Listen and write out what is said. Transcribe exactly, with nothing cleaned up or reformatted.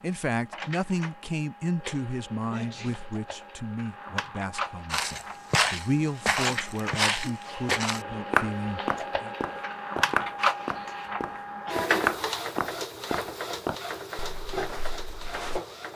In fact, nothing came into his mind with which to meet what Bascom said. The real force whereof he could not help feeling.